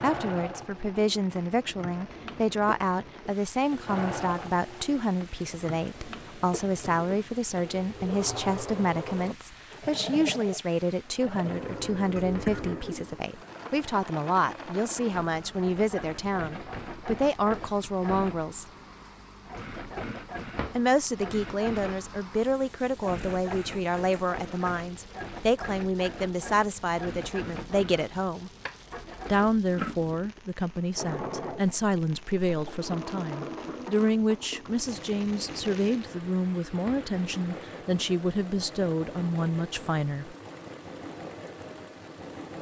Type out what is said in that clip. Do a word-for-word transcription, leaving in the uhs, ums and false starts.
Afterwards, for provisions and victualling, they draw out of the same common stock about two hundred pieces of eight, also his salary for the surgeon, and his chest of medicaments, which usually is rated at two hundred or two hundred fifty pieces of eight. We've taught them a lot. You'll see how much when you visit their town. But they aren't cultural mongrels. And most of the geek landowners are bitterly critical of the way we treat our labor at the mines. They claim we make them dissatisfied with the treatment they get at home. Down, therefore, the company sat, and silence prevailed for some time, during which Missus James surveyed the room with more attention than she would have bestowed on one much finer.